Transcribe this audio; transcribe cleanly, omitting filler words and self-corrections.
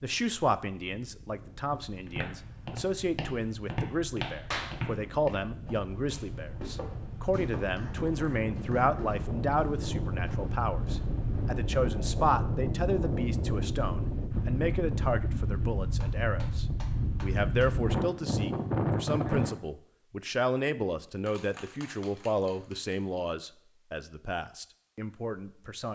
The Shuswap Indians, like the Thompson Indians, associate twins with the grizzly bear, for they call them young grizzly bears. According to them, twins remain throughout life endowed with supernatural powers. At the chosen spot, they tether the beast to a stone and make it a target for their bullets and arrows. We have therefore still to seek for some principle which shall enable us to know that the future will follow the same laws as the past. Important persona.